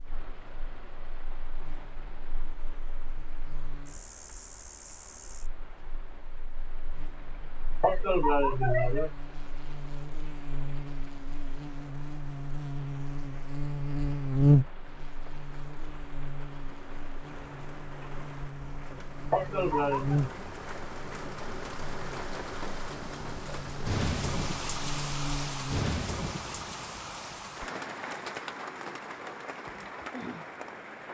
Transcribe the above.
Bakkal Galadin abi. Bakkal Galadin.